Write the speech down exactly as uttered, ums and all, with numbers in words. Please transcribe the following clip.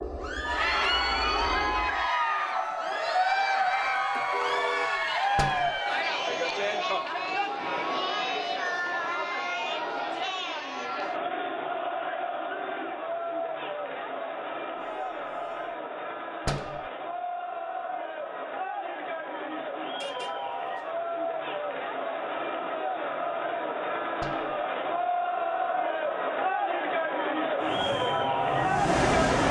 (no speech)